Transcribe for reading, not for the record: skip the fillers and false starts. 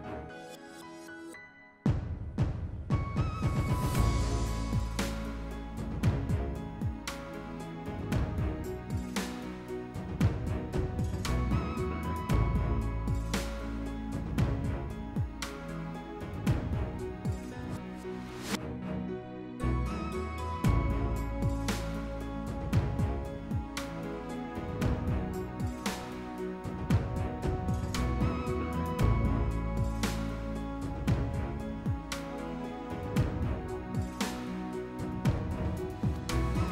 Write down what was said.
(no speech)